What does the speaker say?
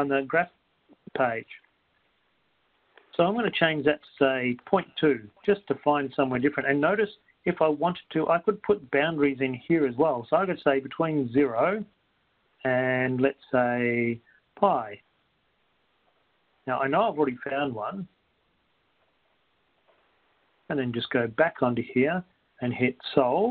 on the graph page. So I'm going to change that to say 0.2, just to find somewhere different. And notice if I wanted to, I could put boundaries in here as well. So I could say between 0 and let's say pi. Now I know I've already found one. And then just go back onto here and hit solve.